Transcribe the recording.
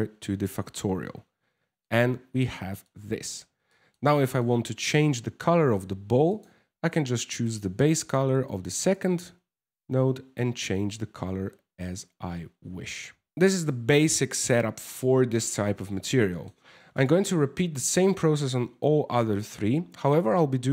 to the factorial. And we have this. Now, if I want to change the color of the ball, I can just choose the base color of the second node and change the color as I wish. This is the basic setup for this type of material. I'm going to repeat the same process on all other three. However, I'll be doing